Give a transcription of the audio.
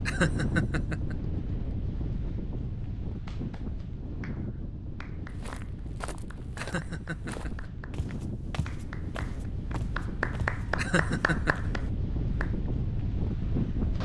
(no speech)